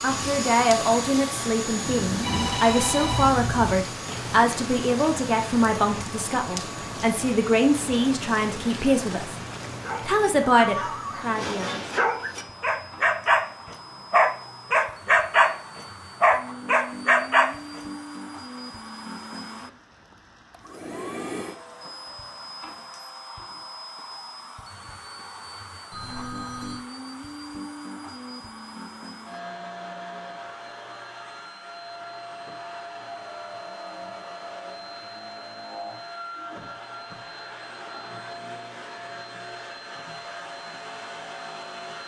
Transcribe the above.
After a day of alternate sleep and feeding, I was so far recovered as to be able to get from my bunk to the scuttle and see the green seas trying to keep pace with us. "Tell us about it," cried the others.